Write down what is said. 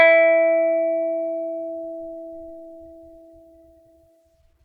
(no speech)